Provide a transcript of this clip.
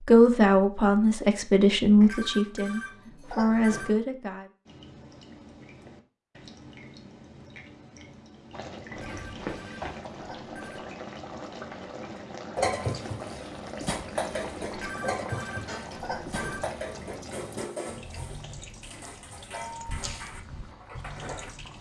Go thou upon this expedition with the chieftain, for as good a God.